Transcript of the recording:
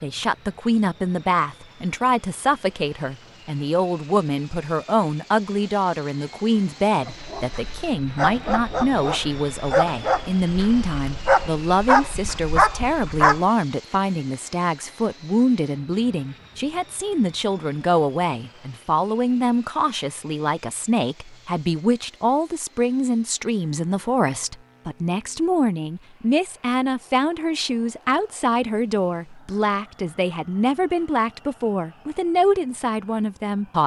They shut the queen up in the bath and tried to suffocate her, and the old woman put her own ugly daughter in the queen's bed that the king might not know she was away. In the meantime, the loving sister was terribly alarmed at finding the stag's foot wounded and bleeding. She had seen the children go away, and following them cautiously like a snake, had bewitched all the springs and streams in the forest. But next morning, Miss Anna found her shoes outside her door, blacked as they had never been blacked before, with a note inside one of them.